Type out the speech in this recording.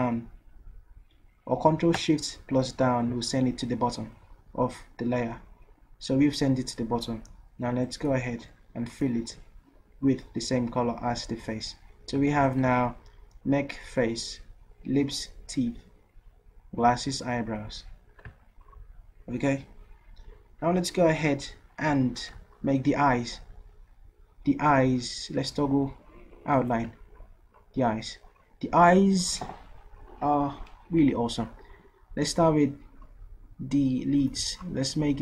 down, or Ctrl+Shift+down will send it to the bottom of the layer. So we've sent it to the bottom. Now let's go ahead and fill it with the same color as the face. So we have now neck, face, lips, teeth, glasses, eyebrows. Okay, now let's go ahead and make the eyes. Let's toggle outline. The eyes are really awesome. Let's start with the lids. Let's make